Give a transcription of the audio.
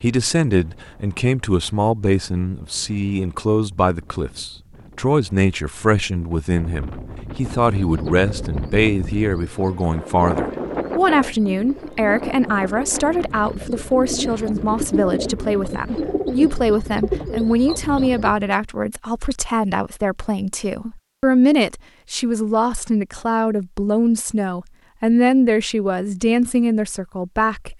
He descended and came to a small basin of sea enclosed by the cliffs. Troy's nature freshened within him. He thought he would rest and bathe here before going farther. One afternoon, Eric and Ivra started out for the Forest Children's Moss Village to play with them. You play with them, and when you tell me about it afterwards, I'll pretend I was there playing too. For a minute, she was lost in a cloud of blown snow, and then there she was, dancing in their circle back